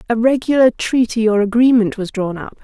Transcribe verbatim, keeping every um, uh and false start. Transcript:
A regular treaty or agreement was drawn up,